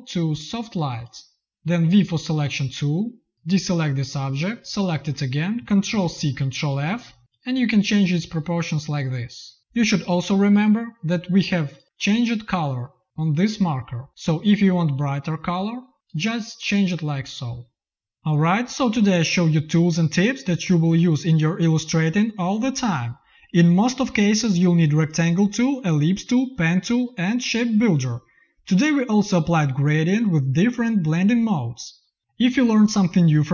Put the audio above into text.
to soft light, then V for selection tool, deselect this object, select it again, Ctrl-C, Ctrl-F, and you can change its proportions like this. You should also remember that we have changed color on this marker, so if you want brighter color, just change it like so. Alright, so today I show you tools and tips that you will use in your illustrating all the time. In most of cases you'll need rectangle tool, ellipse tool, pen tool and shape builder. Today we also applied gradient with different blending modes. If you learned something new from